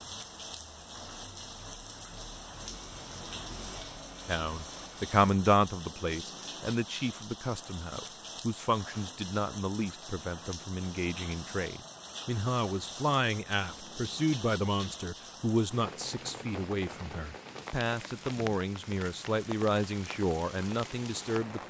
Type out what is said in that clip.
town, the commandant of the place, and the chief of the custom house, whose functions did not in the least prevent them from engaging in trade. Minha was flying aft, pursued by the monster, who was not 6 feet away from her. Passed at the moorings near a slightly rising shore, and nothing disturbed the